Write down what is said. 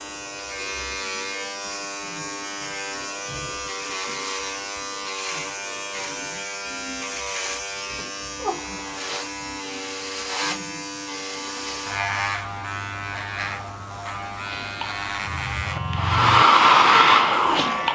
(no speech)